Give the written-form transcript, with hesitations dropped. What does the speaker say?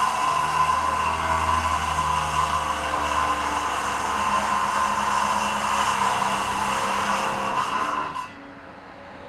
(no speech)